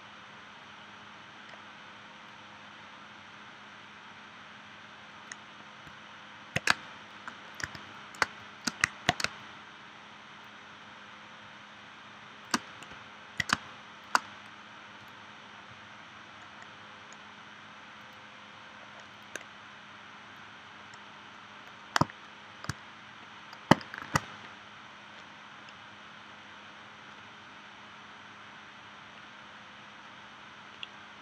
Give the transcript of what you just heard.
(no speech)